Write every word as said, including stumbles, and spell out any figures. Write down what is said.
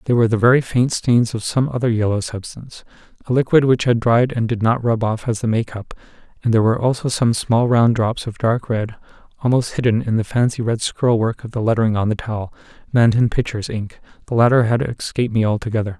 They were the very faint stains of some other yellow substance, a liquid which had dried and did not rub off as the makeup, and there were also some small round drops of dark red, almost hidden in the fancy red scrollwork of the lettering on the towel, Manton Pictures, Incorporated. The latter had escaped me altogether.